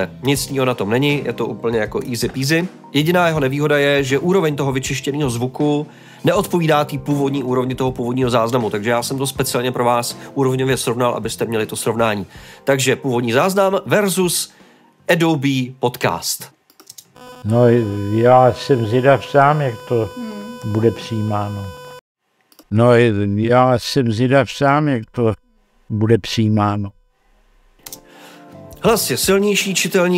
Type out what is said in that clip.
Nic jiného na tom není, je to úplně jako easy peasy. Jediná jeho nevýhoda je, že úroveň toho vyčištěného zvuku neodpovídá té původní úrovni toho původního záznamu, takže já jsem to speciálně pro vás úrovňově srovnal, abyste měli to srovnání. Takže původní záznam versus Adobe Podcast. No já jsem zvědav sám, jak to bude přijímáno. Hlas je silnější, čitelnější.